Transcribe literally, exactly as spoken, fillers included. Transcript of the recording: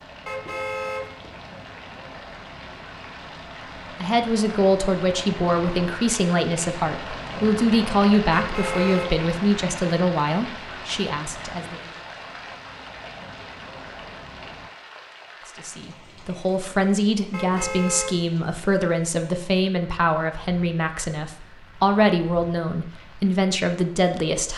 Ahead was a goal toward which he bore with increasing lightness of heart. "Will duty call you back before you have been with me just a little while?" she asked as they to see the whole frenzied, gasping scheme a furtherance of the fame and power of Henry Maxineff, already world-known, inventor of the deadliest,